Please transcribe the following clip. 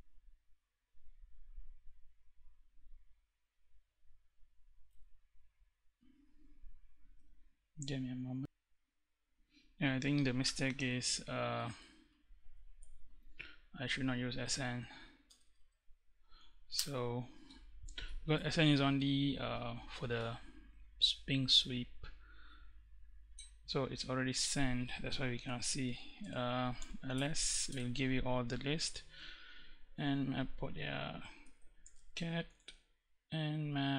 Give me a moment. Yeah, I think the mistake is I should not use SN. So because SN is only for the ping sweep, so it's already sent, that's why we cannot see. ls will give you all the list, and map port, yeah, cat and map